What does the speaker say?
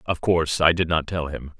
Of course, I did not tell him.